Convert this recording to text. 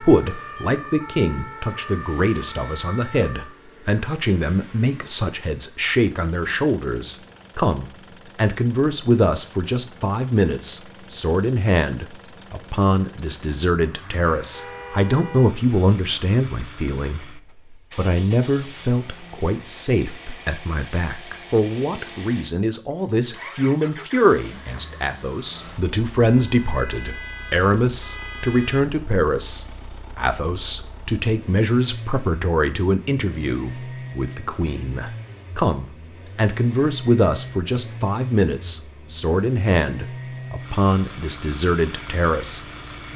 would, like the king, touch the greatest of us on the head, and touching them make such heads shake on their shoulders. Come, and converse with us for just 5 minutes, sword in hand, upon this deserted terrace. I don't know if you will understand my feeling, but I never felt quite safe at my back." "For what reason is all this human fury?" asked Athos. The two friends departed, Aramis to return to Paris, Athos to take measures preparatory to an interview with the queen. "Come, and converse with us for just 5 minutes, sword in hand, upon this deserted terrace."